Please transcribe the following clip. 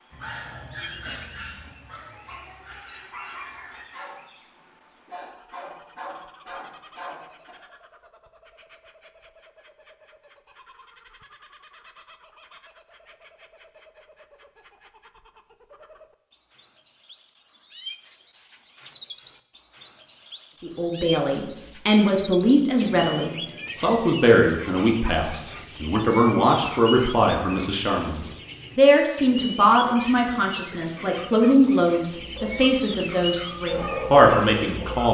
The Old Bailey, and was believed as readily. South was buried, and a week passed, and Winterbourne watched for a reply from Mrs. Sharman. There seemed to bob into my consciousness like floating globes the faces of those three. Far from making a call